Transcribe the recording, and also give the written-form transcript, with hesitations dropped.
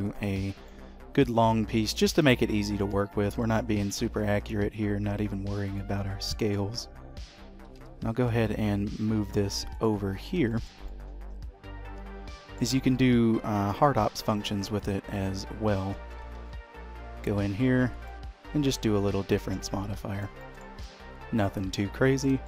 a good long piece just to make it easy to work with. We're not being super accurate here, not even worrying about our scales. I'll go ahead and move this over here, as you can do hard ops functions with it as well. Go in here and just do a little difference modifier. Nothing too crazy.